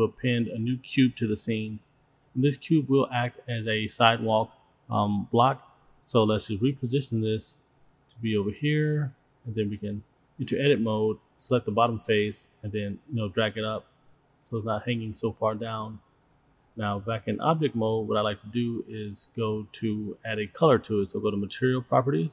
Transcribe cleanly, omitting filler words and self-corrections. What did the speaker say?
append a new cube to the scene. And this cube will act as a sidewalk block. So let's just reposition this to be over here, and then we can enter edit mode, select the bottom face, and then drag it up so it's not hanging so far down. Now back in object mode, what I like to do is go to add a color to it. So go to material properties,